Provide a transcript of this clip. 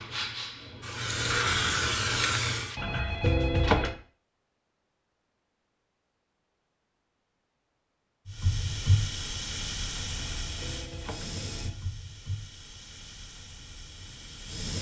(no speech)